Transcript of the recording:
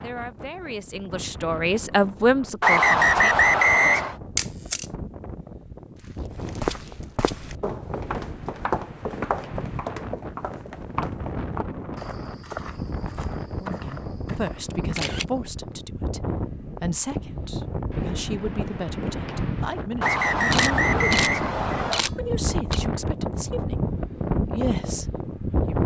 There are various English stories of whimsical haunting. First, because I was forced to do it. And second, because she would be the better protected. 5 minutes ago, I did not know that. When you say that you expected this evening. Yes,